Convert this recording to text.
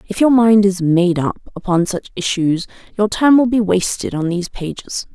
If your mind is made up upon such issues, your time will be wasted on these pages.